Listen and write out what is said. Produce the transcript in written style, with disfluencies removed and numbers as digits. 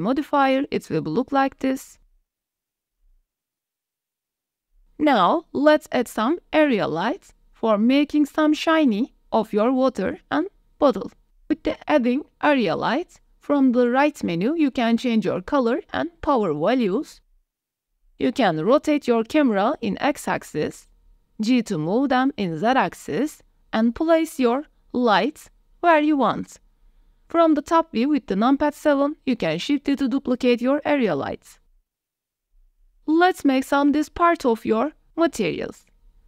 modifier, it will look like this. Now let's add some area lights for making some shiny of your water and bottle. With the adding area lights, from the right menu you can change your color and power values. You can rotate your camera in X-axis, G to move them in Z-axis, and place your lights where you want. From the top view with the numpad 7, you can shift it to duplicate your area lights. Let's make this part of your materials.